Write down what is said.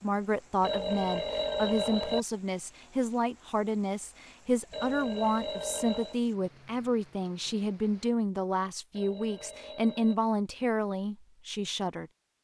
Margaret thought of Ned, of his impulsiveness, his light-heartedness, his utter want of sympathy with everything she had been doing the last few weeks, and involuntarily she shuddered.